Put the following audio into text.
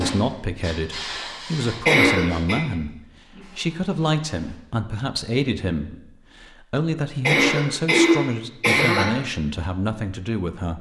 was not pig-headed. He was a promising young man. She could have liked him and perhaps aided him, only that he had shown so strong a determination to have nothing to do with her.